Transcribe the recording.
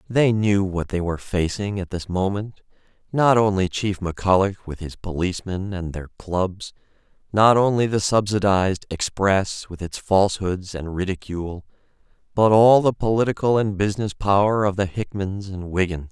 They knew what they were facing at this moment. Not only Chief McCulloch with his policemen and their clubs, not only the subsidized Express with its falsehoods and ridicule, but all the political and business power of the Hickmans and Wiggin.